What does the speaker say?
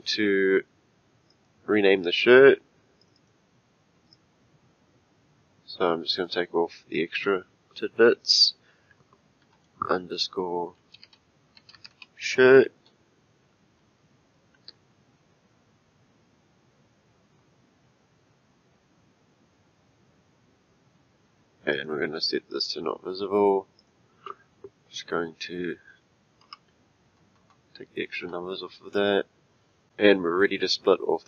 to rename the shirt. So I'm just going to take off the extra tidbits. Underscore shirt. And we're going to set this to not visible. Just going to take the extra numbers off of that. And we're ready to split off